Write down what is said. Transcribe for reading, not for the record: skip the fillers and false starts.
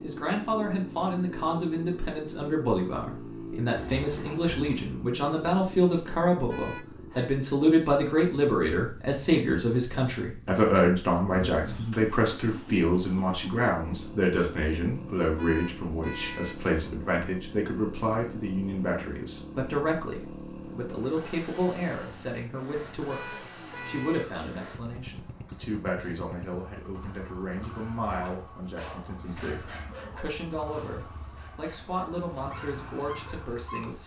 His grandfather had fought in the cause of independence under Bolivar, in that famous English legion which on the battlefield of Carabobo had been saluted by the great liberator as saviors of his country. Ever urged on by Jackson, they pressed through fields and marshy grounds, their destination a low ridge from which, as a place of advantage, they could reply to the Union batteries. But directly, with the little capable air of setting her wits to work, she would have found an explanation. The two batteries on the hill had opened at a range of a mile on Jackson's infantry. Cushioned all over, like squat little monsters gorged to bursting with